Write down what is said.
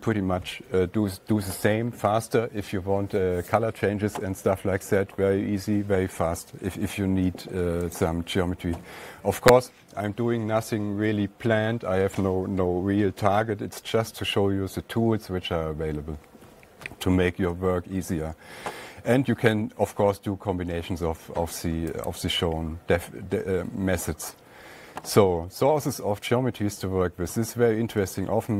pretty much do the same faster if you want color changes and stuff like that. Very easy, very fast if you need some geometry. Of course, I'm doing nothing really planned. I have no real target. It's just to show you the tools which are available to make your work easier. And you can, of course, do combinations of the shown methods. So sources of geometries to work with. This is very interesting. Often